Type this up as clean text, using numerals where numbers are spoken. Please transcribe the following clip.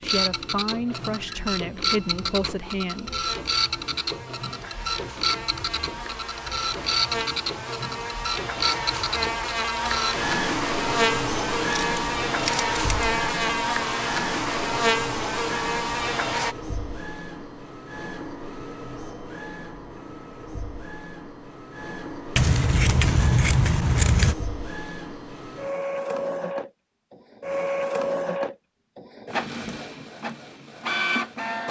She had a fine fresh turnip hidden close at hand.